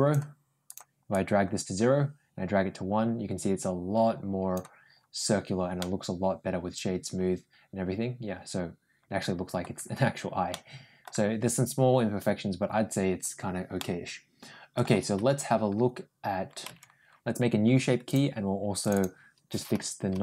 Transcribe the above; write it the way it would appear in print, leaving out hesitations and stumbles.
0. If I drag this to 0 and I drag it to 1, you can see it's a lot more circular and it looks a lot better with shade smooth and everything. Yeah, so it actually looks like it's an actual eye. So there's some small imperfections, but I'd say it's kind of okay-ish. Okay, so let's have a look at, let's make a new shape key, and we'll also just fix the